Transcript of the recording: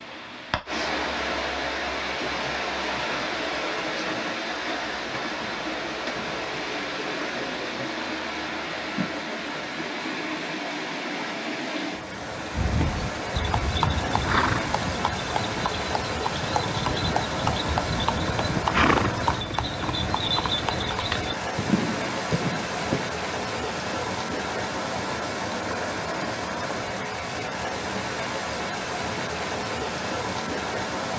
(no speech)